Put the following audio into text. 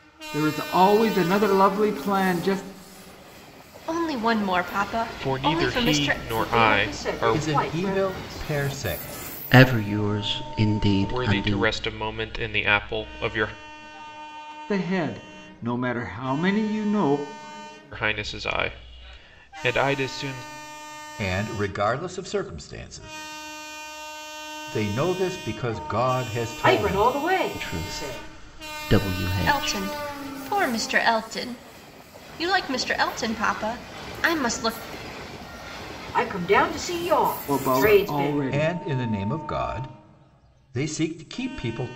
There is always another lovely plan just... Only one more, Papa. For neither he nor I are evil pear sick. Ever yours, indeed. Worthy to rest a moment in the apple of your... The head, no matter how many you know... Your Highness's eye. And I'd as soon... And regardless of circumstances. They know this because God has told them. I went all the way. Truth. W.H. Elton. Poor Mr. Elton. You like Mr. Elton, Papa. I must look... I come down to see y'all. And in the name of God, they seek to keep people